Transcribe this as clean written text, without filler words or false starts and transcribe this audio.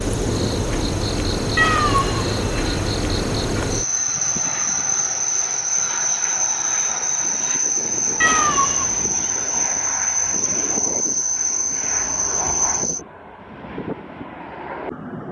(no speech)